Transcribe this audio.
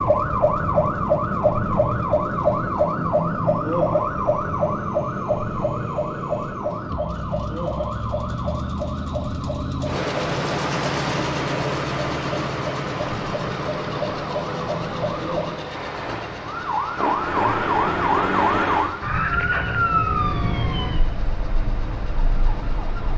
(no speech)